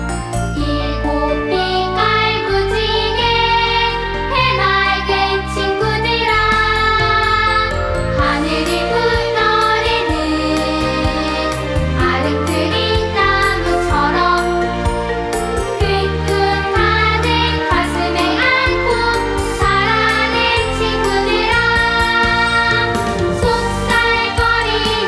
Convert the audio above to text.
(no speech)